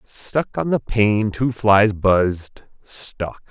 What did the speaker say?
Stuck on the pane, 2 flies buzzed, stuck.